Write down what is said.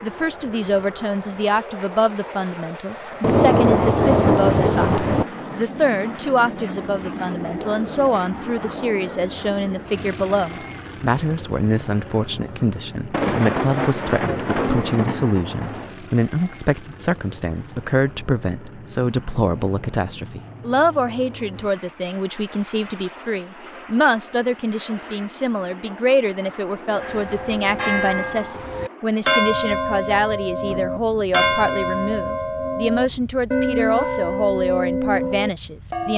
The first of these overtones is the octave above the fundamental, the second is the fifth above this octave, the third 2 octaves above the fundamental, and so on through the series as shown in the figure below. Matters were in this unfortunate condition, and the club was threatened with approaching dissolution, when an unexpected circumstance occurred to prevent so deplorable a catastrophe. Love or hatred towards a thing which we conceive to be free must, other conditions being similar, be greater than if it were felt towards a thing acting by necessity. When this condition of causality is either wholly or partly removed, the emotion towards Peter also wholly or in part vanishes. The